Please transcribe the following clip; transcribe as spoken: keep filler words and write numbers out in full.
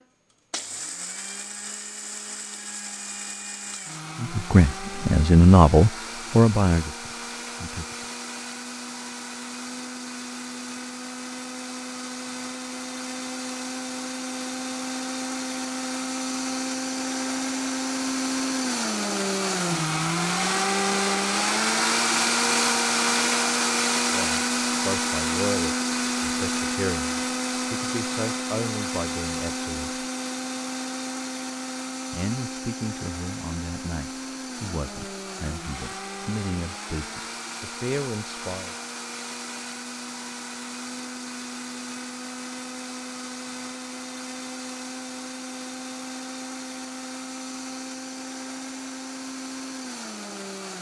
Grant, as in a novel or a biography. Both by royalists and Presbyterians, he could be safe only by being absolute. And in speaking to her on that night, he wasn't, as he was, committing a business. The fear inspired.